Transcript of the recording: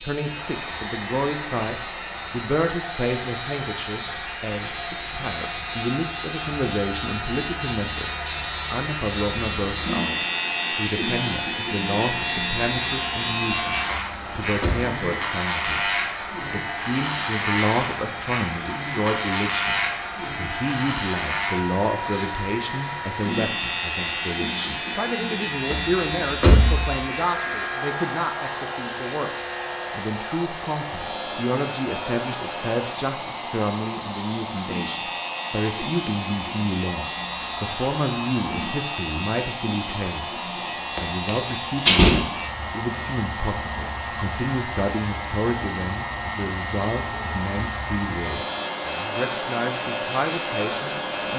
Turning sick with the gory sight, he buried his face in his handkerchief and expired. In the midst of a conversation on political matters, Anna Pavlovna burst out. We depend of the laws of the calamities and the mutants, to Voltaire for example. It seemed that the laws of astronomy destroyed religion, and he utilized the law of gravitation as a weapon against religion. Private individuals here and there could proclaim the gospel. They could not execute the work. But when truth conquered, theology established itself just as firmly in the new foundation. By refuting these new laws, the former view in history might have been retained, and without refuting them, it would seem impossible to continue studying historic events as a result of man's free will. Recognize this high vocation